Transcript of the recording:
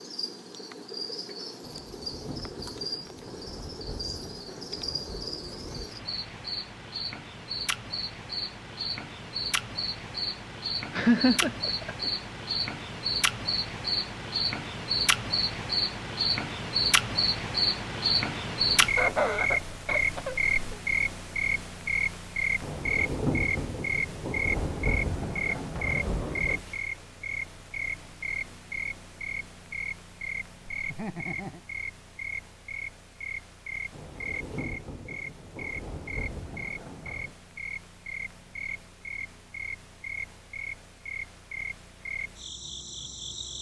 (no speech)